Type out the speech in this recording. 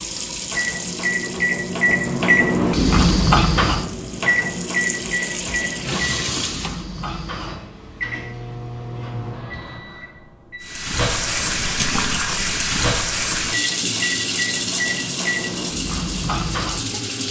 (no speech)